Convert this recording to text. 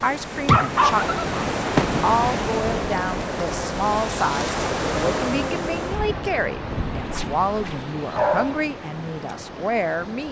Ice cream and chocolate mousse, all boiled down to a small size where they can be conveniently carried and swallowed when you are hungry and need a square meal.